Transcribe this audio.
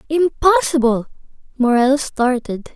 Impossible! Morel started.